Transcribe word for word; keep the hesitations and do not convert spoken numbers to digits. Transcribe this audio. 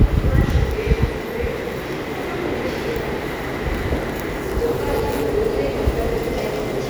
(no speech)